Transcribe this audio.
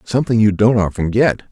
something you don't often get.